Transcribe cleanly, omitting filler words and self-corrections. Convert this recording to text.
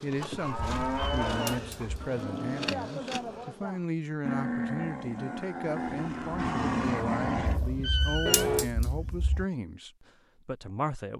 It is something, even amidst this present happiness, to find leisure and opportunity to take up and partially realize these old and hopeless dreams. But to Martha it